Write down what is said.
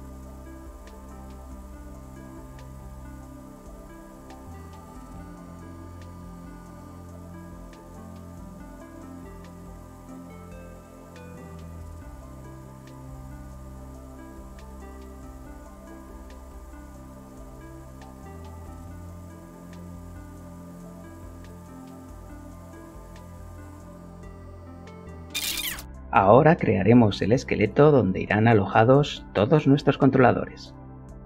Ahora crearemos el esqueleto donde irán alojados todos nuestros controladores.